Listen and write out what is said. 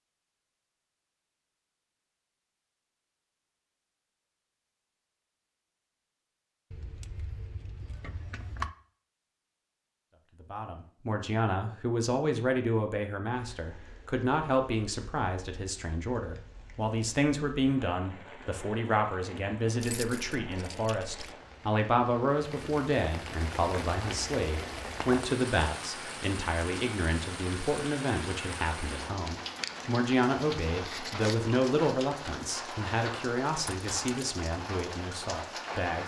To the bottom, Morgiana, who was always ready to obey her master, could not help being surprised at his strange order. While these things were being done, the 40 robbers again visited their retreat in the forest. Ali Baba rose before day and, followed by his slave, went to the baths, entirely ignorant of the important event which had happened at home. Morgiana obeyed, though with no little reluctance, and had a curiosity to see this man who ate no salt. Bag